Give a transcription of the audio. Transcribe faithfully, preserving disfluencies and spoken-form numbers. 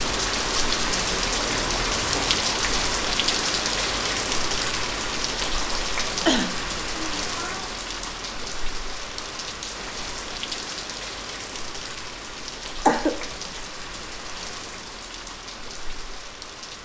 (no speech)